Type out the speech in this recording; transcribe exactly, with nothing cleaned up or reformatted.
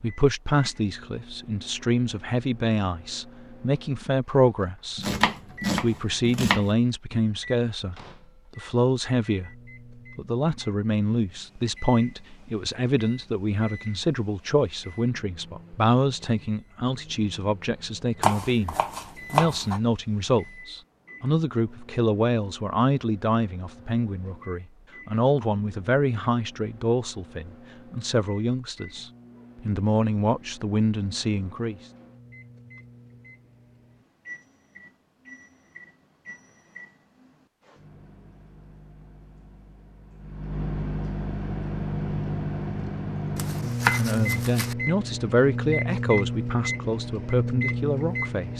We pushed past these cliffs into streams of heavy bay ice, making fair progress. As we proceeded, the lanes became scarcer, the flows heavier, but the latter remained loose. At this point, it was evident that we had a considerable choice of wintering spots. Bowers taking altitudes of objects as they come abeam, Nelson noting results. Another group of killer whales were idly diving off the penguin rookery, an old one with a very high straight dorsal fin, and several youngsters. In the morning watch, the wind and sea increased. An early day. We noticed a very clear echo as we passed close to a perpendicular rock face.